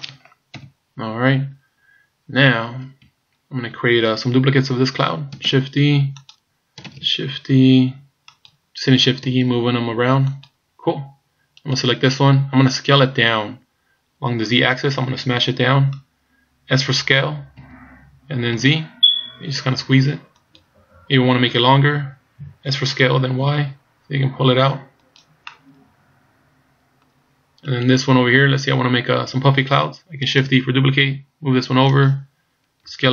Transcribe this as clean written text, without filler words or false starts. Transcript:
Alright, now I'm going to create some duplicates of this cloud. Shift-E, Shift-E, just hitting Shift-E, moving them around. Cool. I'm going to select this one. I'm going to scale it down along the Z axis. I'm going to smash it down. S for scale, and then Z. You just kind of squeeze it. If you want to make it longer, S for scale, then Y. So you can pull it out. And then this one over here, let's say I want to make some puffy clouds. I can Shift-E for duplicate, move this one over, scale